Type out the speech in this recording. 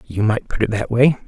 You might put it that way.